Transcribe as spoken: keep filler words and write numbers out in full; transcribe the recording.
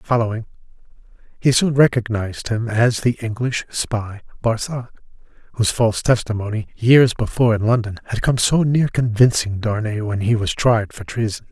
Following, he soon recognized him as the English spy Barsad, whose false testimony years before in London had come so near convincing Darnay when he was tried for treason.